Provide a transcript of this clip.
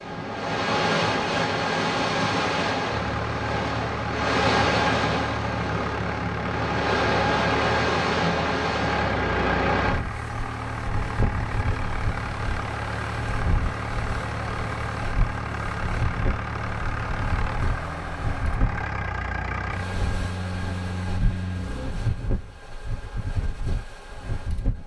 (no speech)